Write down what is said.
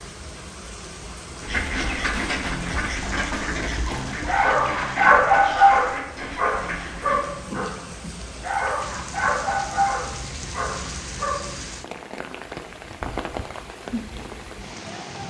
(no speech)